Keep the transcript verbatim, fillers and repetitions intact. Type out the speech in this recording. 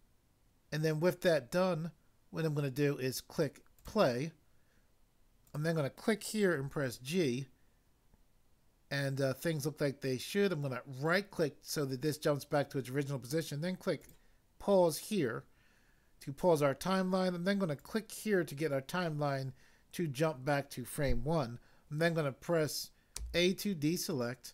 And then with that done, what I'm going to do is click play. I'm then going to click here and press G. And uh, things look like they should. I'm going to right click so that this jumps back to its original position. Then click pause here to pause our timeline. I'm then going to click here to get our timeline to jump back to frame one. I'm then going to press A to deselect.